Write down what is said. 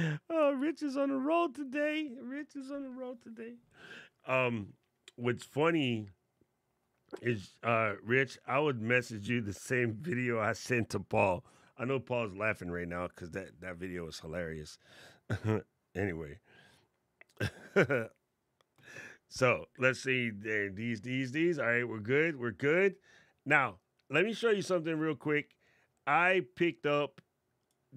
Oh, Rich is on the road today. What's funny is, Rich, I would message you the same video I sent to Paul. I know Paul's laughing right now because that video is hilarious. Anyway. So let's see there. These. All right, we're good. Now, let me show you something real quick. I picked up